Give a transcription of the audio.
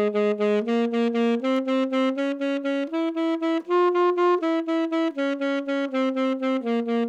(no speech)